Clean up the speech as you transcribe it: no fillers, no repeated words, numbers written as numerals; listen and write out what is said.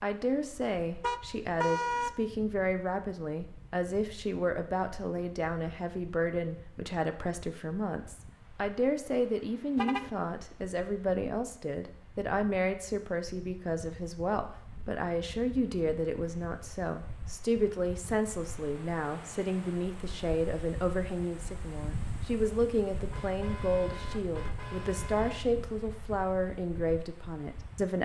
I dare say, she added, speaking very rapidly, as if she were about to lay down a heavy burden which had oppressed her for months, I dare say that even you thought, as everybody else did, that I married Sir Percy because of his wealth. But I assure you, dear, that it was not so. Stupidly, senselessly, now, sitting beneath the shade of an overhanging sycamore, she was looking at the plain gold shield with the star-shaped little flower engraved upon it, as of an